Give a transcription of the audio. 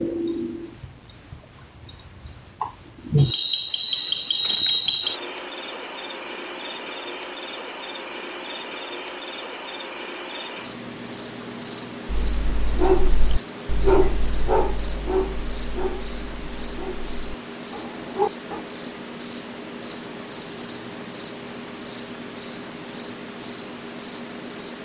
(no speech)